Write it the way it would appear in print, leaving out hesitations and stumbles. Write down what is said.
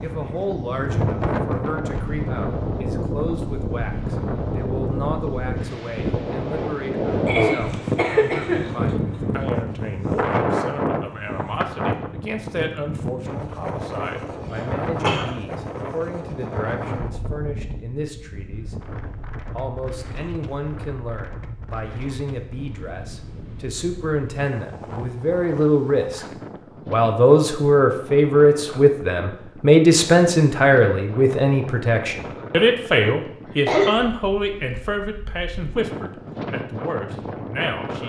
If a hole large enough for her to creep out is closed with wax, they will gnaw the wax away and liberate herself from her confinement. I entertain no sentiment of animosity against that unfortunate homicide. By managing these, according to the directions furnished in this treatise, almost anyone can learn, by using a bee dress, to superintend them with very little risk, while those who are favorites with them may dispense entirely with any protection. Did it fail, his unholy and fervent passion whispered, at the worst, now she